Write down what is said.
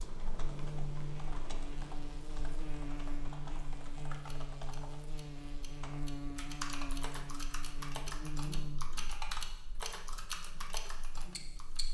(no speech)